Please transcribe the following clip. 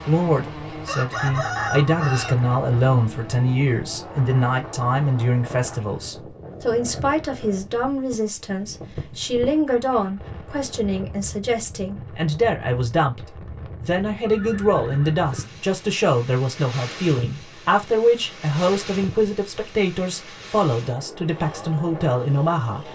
"Lord," said he, "I dug this canal alone for 10 years, in the night time and during festivals." So in spite of his dumb resistance, she lingered on, questioning and suggesting. "And there I was dumped. Then I had a good roll in the dust, just to show there was no hard feeling. After which, a host of inquisitive spectators followed us to the Paxton Hotel in Omaha,